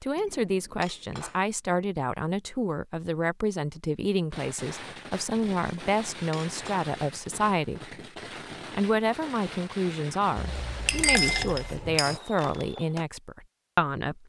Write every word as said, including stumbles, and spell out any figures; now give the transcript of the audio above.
To answer these questions, I started out on a tour of the representative eating places of some of our best-known strata of society. And whatever my conclusions are, you may be sure that they are thoroughly inexpert. Donna